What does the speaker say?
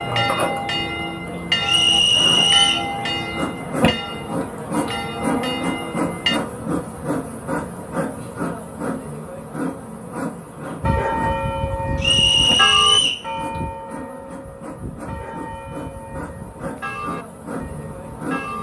(no speech)